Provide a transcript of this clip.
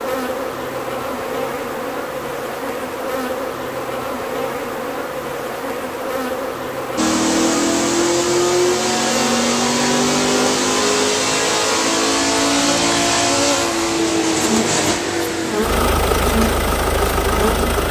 (no speech)